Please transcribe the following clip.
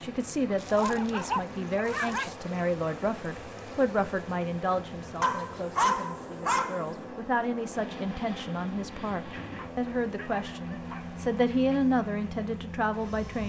She could see that though her niece might be very anxious to marry Lord Rufford might indulge himself in a close intimacy with the girl without any such intention on his part. He had heard the question, said that he and another intended to travel by train